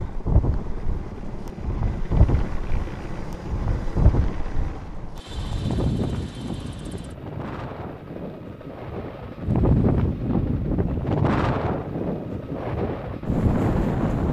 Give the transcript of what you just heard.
(no speech)